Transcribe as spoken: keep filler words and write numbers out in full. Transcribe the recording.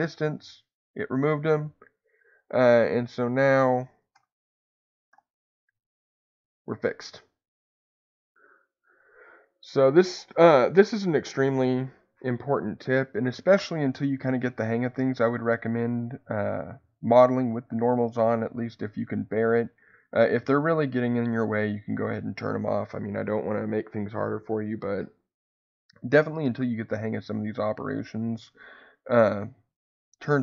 distance, it removed them. Uh, and so now we're fixed. So this uh, this is an extremely important tip, and especially until you kind of get the hang of things, I would recommend uh, modeling with the normals on, at least if you can bear it. Uh, if they're really getting in your way, you can go ahead and turn them off. I mean, I don't want to make things harder for you, but definitely until you get the hang of some of these operations, uh, turn